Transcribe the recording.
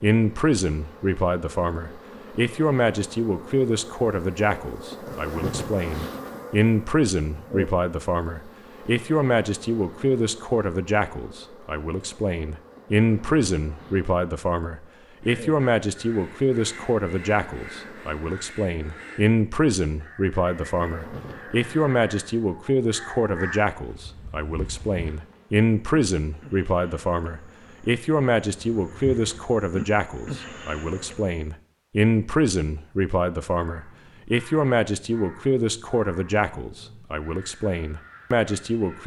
"In prison," replied the farmer. "If your majesty will clear this court of the jackals, I will explain." "In prison," replied the farmer. "If your majesty will clear this court of the jackals, I will explain." "In prison," replied the farmer. "If your majesty will clear this court of the jackals, I will explain." "In prison," replied the farmer. "If your majesty will clear this court of the jackals, I will explain." "In prison," replied the farmer. "If your majesty will clear this court of the jackals, I will explain." "In prison," replied the farmer. "If your majesty will clear this court of the jackals, I will explain." "Majesty will